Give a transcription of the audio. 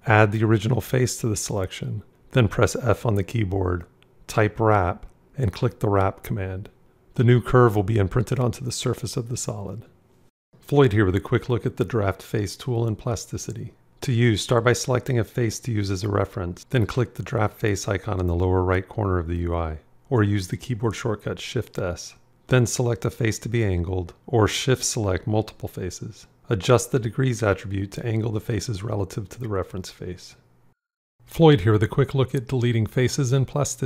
Add the original face to the selection, then press F on the keyboard, type wrap, and click the wrap command. The new curve will be imprinted onto the surface of the solid. Floyd here with a quick look at the draft face tool and plasticity. To use, start by selecting a face to use as a reference, then click the draft face icon in the lower right corner of the UI, or use the keyboard shortcut Shift-S. Then select a face to be angled, or Shift-select multiple faces. Adjust the degrees attribute to angle the faces relative to the reference face. Floyd here with a quick look at deleting faces and plasticity.